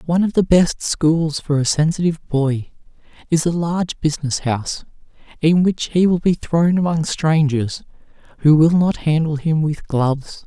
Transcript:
One of the best schools for a sensitive boy is a large business house, in which he will be thrown among strangers who will not handle him with gloves